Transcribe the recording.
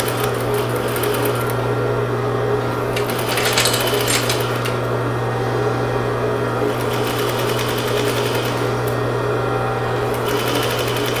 (no speech)